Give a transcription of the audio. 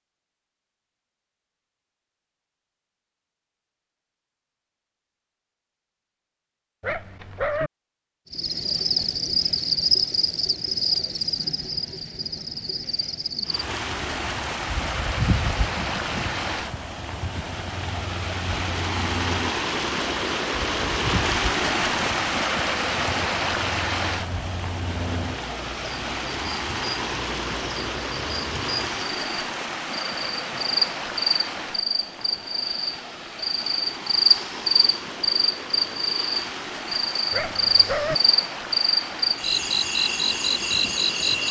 (no speech)